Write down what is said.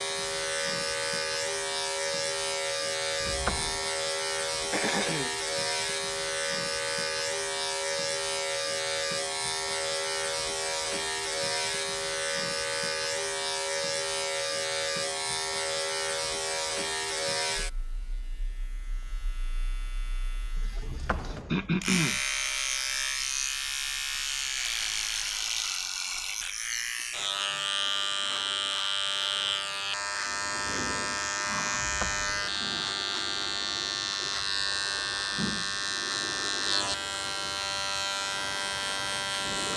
(no speech)